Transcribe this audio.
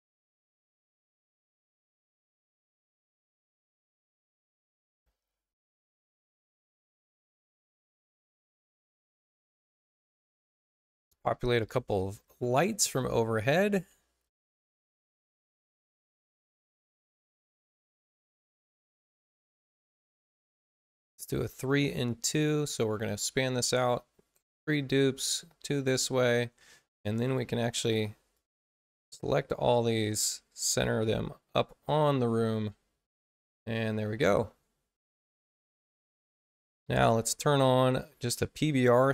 Populate a couple of lights from overhead. Let's do a 3 and 2. So we're going to span this out 3 dupes, 2 this way, and then we can actually select all these, center them up on the room, and there we go. Now let's turn on just a PBR